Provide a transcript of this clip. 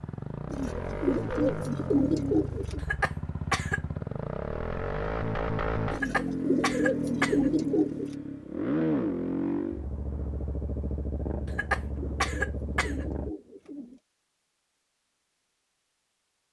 (no speech)